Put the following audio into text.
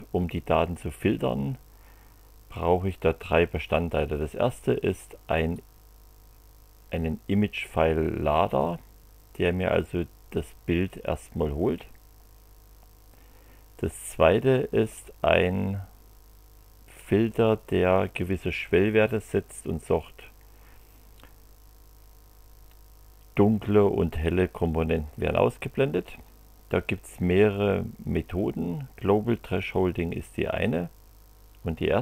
Um die Daten zu filtern, brauche ich da 3 Bestandteile. Das erste ist einen Image-File-Lader, der mir also das Bild erstmal holt. Das zweite ist ein Filter, der gewisse Schwellwerte setzt und sagt, dunkle und helle Komponenten werden ausgeblendet. Da gibt es mehrere Methoden. Global Thresholding ist die eine und die erste.